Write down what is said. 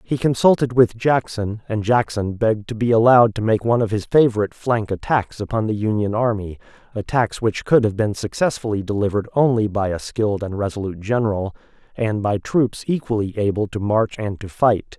He consulted with Jackson, and Jackson begged to be allowed to make one of his favorite flank attacks upon the Union Army, attacks which could have been successfully delivered only by a skilled and resolute general, and by troops equally able to march and to fight.